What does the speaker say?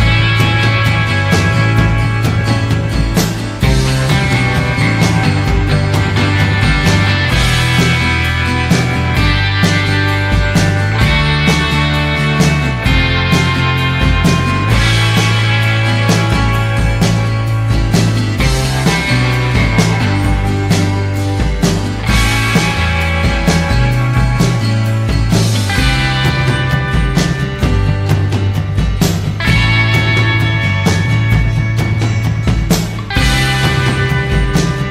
(no speech)